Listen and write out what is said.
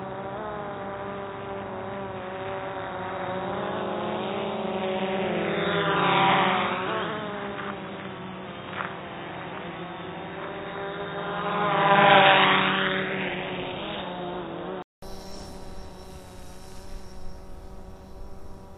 (no speech)